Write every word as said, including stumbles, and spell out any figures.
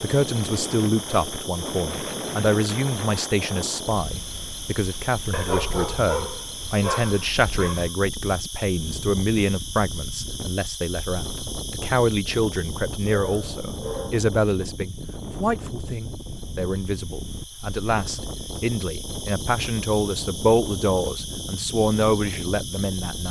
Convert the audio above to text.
The curtains were still looped up at one corner, and I resumed my station as spy, because if Catherine had wished to return, I intended shattering their great glass panes to a million of fragments unless they let her out. The cowardly children crept nearer also, Isabella lisping, "Frightful thing." They were invisible, and at last, Hindley, in a passion, told us to bolt the doors, and swore nobody should let them in that night.